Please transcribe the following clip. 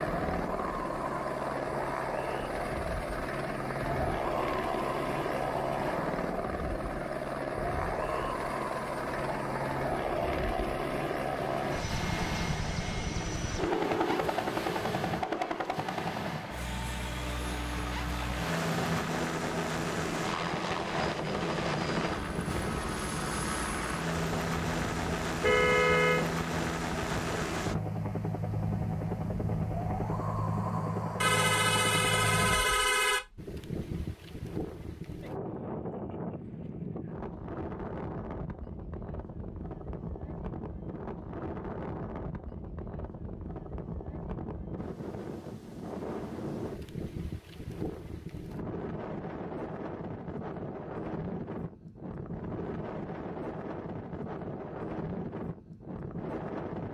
(no speech)